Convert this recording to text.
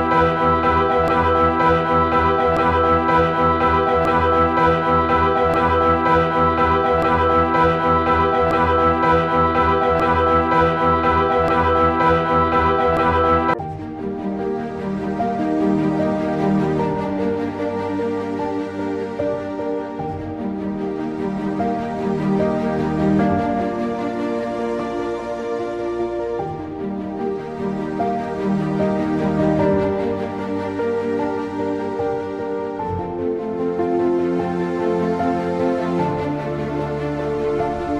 (no speech)